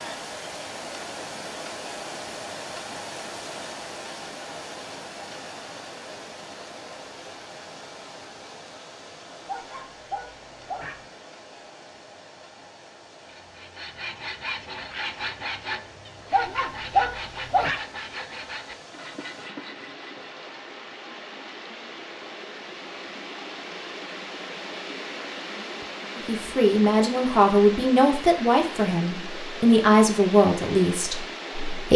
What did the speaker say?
If free, imagining Carver would be no fit wife for him, in the eyes of the world at least.